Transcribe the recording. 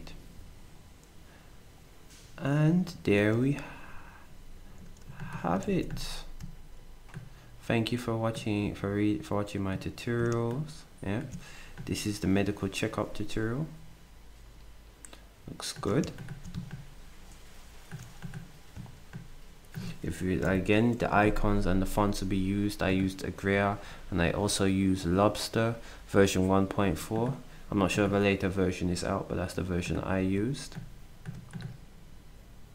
And there we have it. Thank you for watching my tutorials. Yeah, this is the medical checkup tutorial. Looks good. If you, again, the icons and the fonts will be used. I used Agrea and I also use Lobster version 1.4. I'm not sure if a later version is out, but that's the version I used.